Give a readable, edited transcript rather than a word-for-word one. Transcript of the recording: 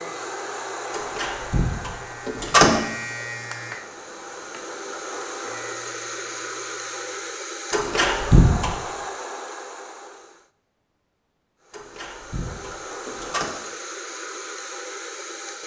(no speech)